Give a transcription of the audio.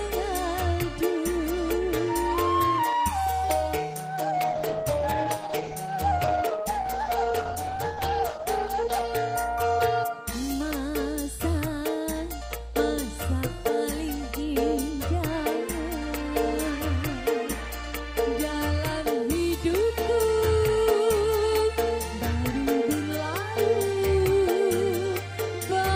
(no speech)